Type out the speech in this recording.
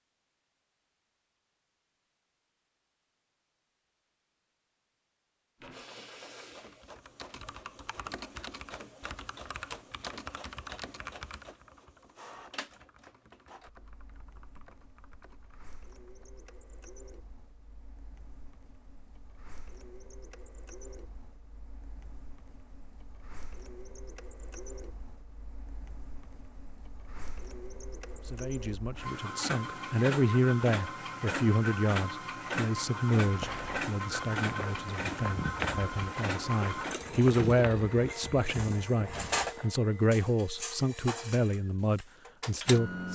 Of ages, much of which had sunk, and every here and there, for a few hundred yards, lay submerged below the stagnant waters of the fen upon the farther side. He was aware of a great splashing on his right, and saw a grey horse, sunk to its belly in the mud, and still